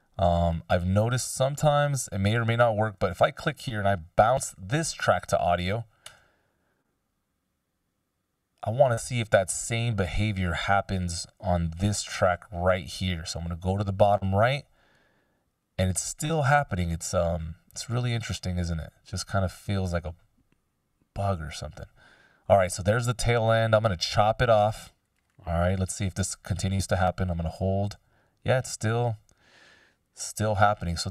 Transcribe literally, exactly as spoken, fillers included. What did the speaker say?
Um, I've noticed sometimes it may or may not work, but if I click here and I bounce this track to audio, I want to see if that same behavior happens on this track right here. So I'm going to go to the bottom right, and it's still happening. It's um, it's really interesting, isn't it? It just kind of feels like a bug or something. All right, so there's the tail end. I'm going to chop it off. All right, let's see if this continues to happen. I'm going to hold. Yeah, it's still, still happening. So